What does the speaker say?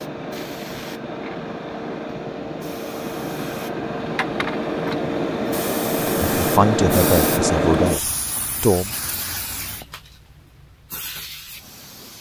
Find another bed for several days. Dawn.